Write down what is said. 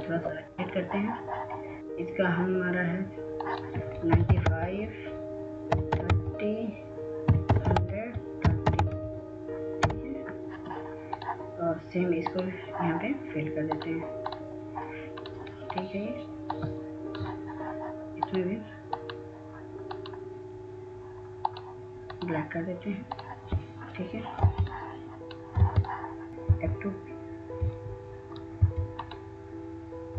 थोड़ा सा ऐड करते हैं। इसका हमारा है 95, 30, 100, 30, और सेम इसको यहाँ पे फिल कर देते हैं। ठीक है, इसमें भी ब्लैक कर देते हैं। ठीक है, F2